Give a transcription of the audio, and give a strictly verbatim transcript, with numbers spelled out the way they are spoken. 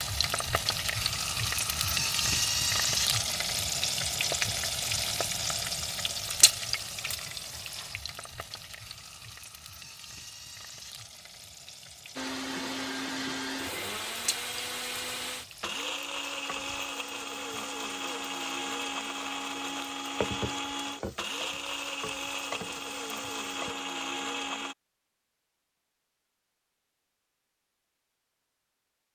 (no speech)